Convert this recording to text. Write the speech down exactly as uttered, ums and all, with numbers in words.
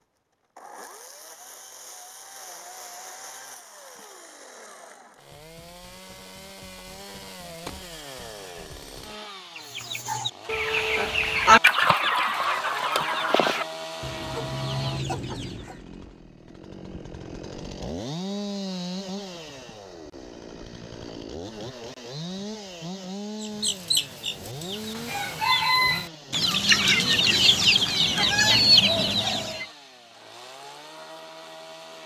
(no speech)